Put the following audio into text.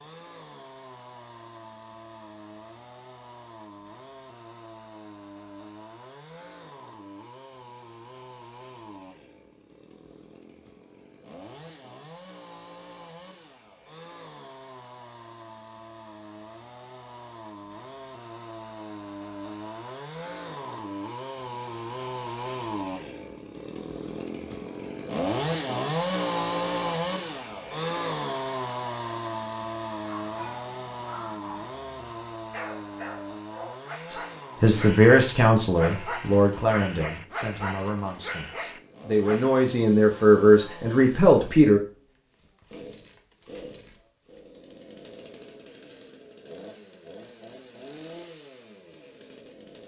His severest counselor, Lord Clarendon, sent him a remonstrance. They were noisy in their fervours, and repelled Peter.